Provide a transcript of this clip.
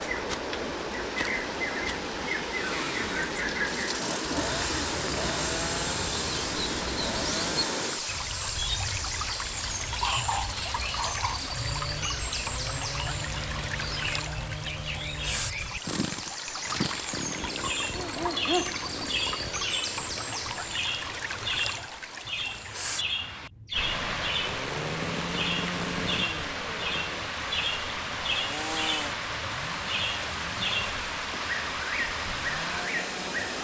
(no speech)